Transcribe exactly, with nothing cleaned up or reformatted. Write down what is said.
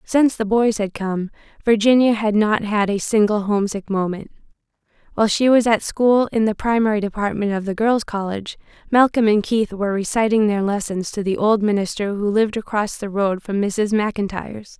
Since the boys had come, Virginia had not had a single homesick moment. While she was at school in the primary department of the girls' college, Malcolm and Keith were reciting their lessons to the old minister who lived across the road from Missus McIntyre's.